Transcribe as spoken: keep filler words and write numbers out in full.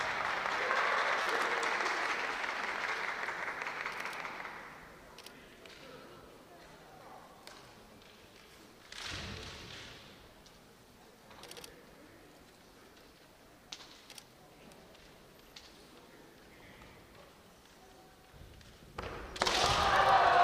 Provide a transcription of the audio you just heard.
(no speech)